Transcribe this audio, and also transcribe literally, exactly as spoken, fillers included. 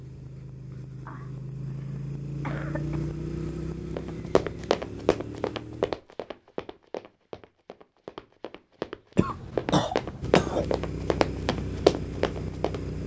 (no speech)